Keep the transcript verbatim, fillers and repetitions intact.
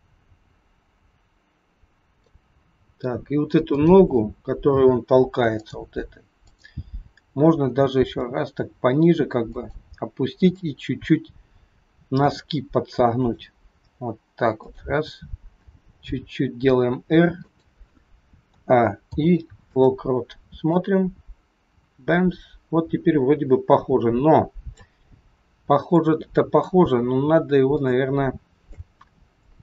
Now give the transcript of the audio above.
Так, и вот эту ногу, которую он толкается, вот этой, можно даже еще раз так пониже как бы опустить и чуть-чуть носки подсогнуть. Вот так вот. Раз. Чуть-чуть делаем R. А. И локрот. Смотрим. Бэмс. Вот теперь вроде бы похоже. Но. Похоже это похоже. Но надо его, наверное,